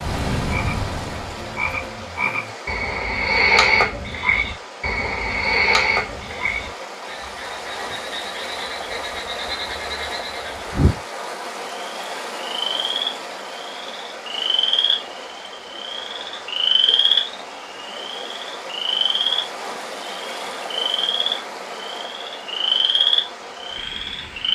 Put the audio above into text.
(no speech)